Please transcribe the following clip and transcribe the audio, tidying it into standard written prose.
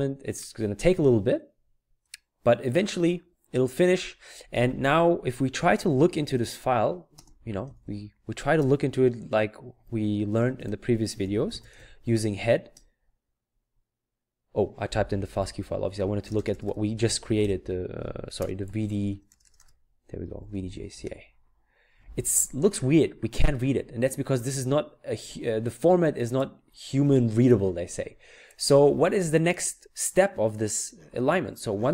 It's going to take a little bit, but eventually it'll finish. And now if we try to look into this file, you know, we try to look into it like we learned in the previous videos using head. Oh, I typed in the FASTQ file. Obviously I wanted to look at what we just created, the VD, there we go, VDJCA. It looks weird, we can't read it, and that's because this is not the format is not human readable, they say. So what is the next step of this alignment? So